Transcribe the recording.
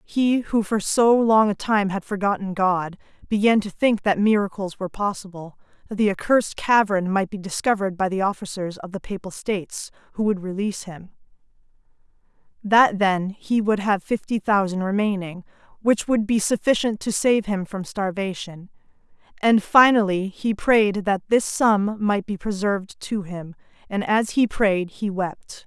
He, who for so long a time had forgotten God, began to think that miracles were possible, that the accursed cavern might be discovered by the officers of the Papal States, who would release him. That then he would have 50,000 remaining, which would be sufficient to save him from starvation. And finally he prayed that this sum might be preserved to him, and as he prayed he wept.